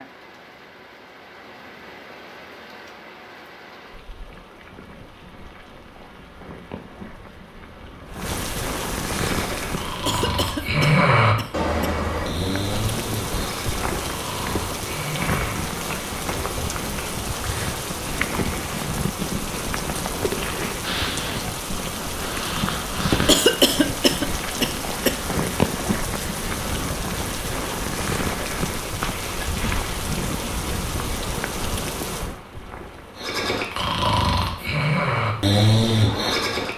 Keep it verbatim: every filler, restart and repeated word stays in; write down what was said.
(no speech)